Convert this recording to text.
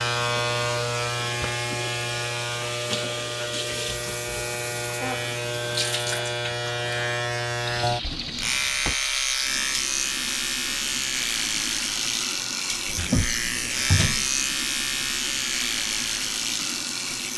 (no speech)